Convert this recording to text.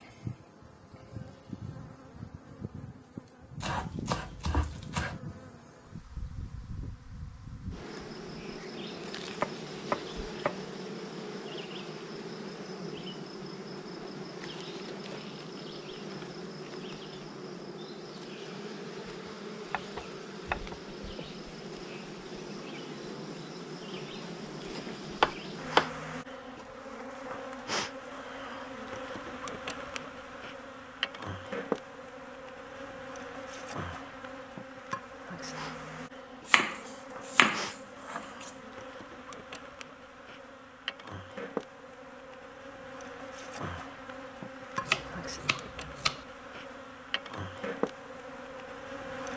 Maximum.